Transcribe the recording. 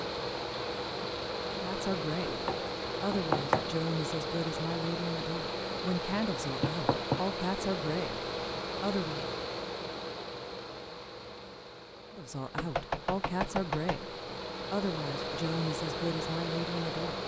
That's so great. Otherwise, Joan is as good as my lady in the dark. When candles are out, all cats are gray. Otherwise, candles are out, all cats are gray. Otherwise, Joan is as good as my lady in the dark.